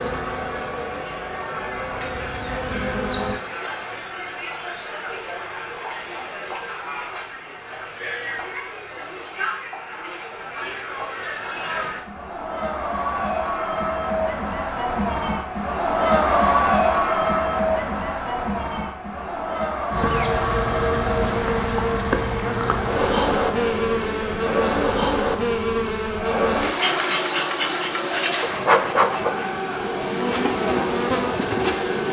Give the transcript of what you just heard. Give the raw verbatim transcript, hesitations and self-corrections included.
(no speech)